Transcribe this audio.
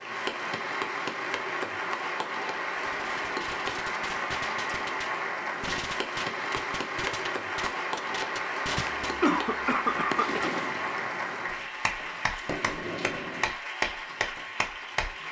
(no speech)